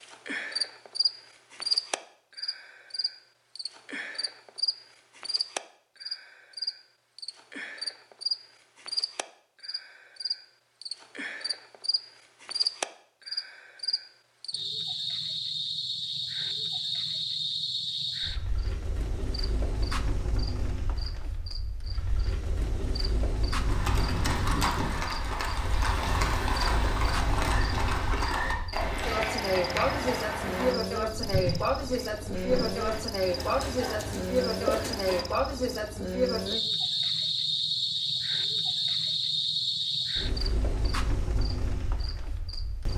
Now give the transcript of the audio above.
(no speech)